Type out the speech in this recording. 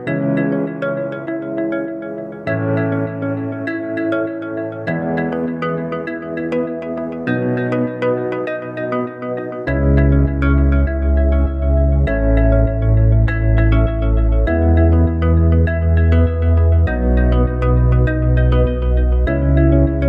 (no speech)